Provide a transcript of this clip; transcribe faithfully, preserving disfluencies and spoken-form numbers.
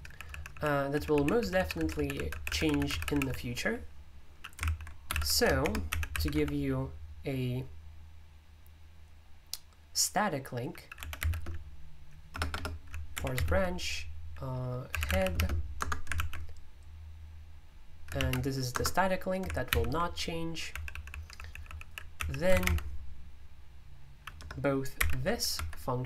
uh, that will most definitely change in the future. So to give you a static link, parse branch uh, head, and this is the static link that will not change. Then both this function